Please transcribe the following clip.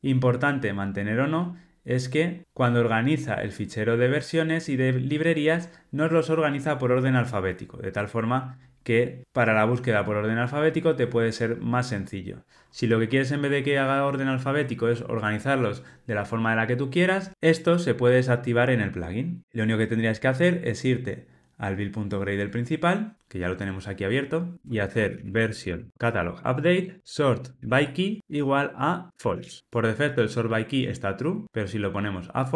Importante mantener o no es que cuando organiza el fichero de versiones y de librerías nos los organiza por orden alfabético, de tal forma que para la búsqueda por orden alfabético te puede ser más sencillo. Si lo que quieres en vez de que haga orden alfabético es organizarlos de la forma de la que tú quieras, esto se puede desactivar en el plugin. Lo único que tendrías que hacer es irte al build.gradle principal, que ya lo tenemos aquí abierto, y hacer version catalog update sort by key igual a false. Por defecto el sort by key está true, pero si lo ponemos a false,